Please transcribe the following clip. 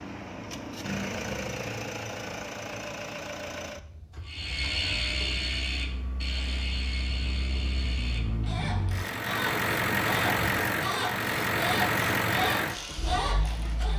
(no speech)